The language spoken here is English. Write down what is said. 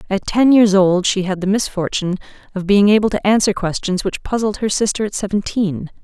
At 10 years old, she had the misfortune of being able to answer questions which puzzled her sister at 17.